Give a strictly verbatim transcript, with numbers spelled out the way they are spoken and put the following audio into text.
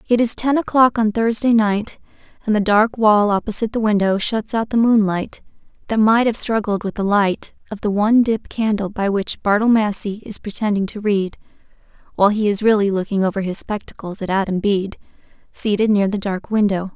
It is ten o'clock on Thursday night, and the dark wall opposite the window shuts out the moonlight that might have struggled with the light of the one dip candle by which Bartle Massey is pretending to read, while he is really looking over his spectacles at Adam Bede, seated near the dark window.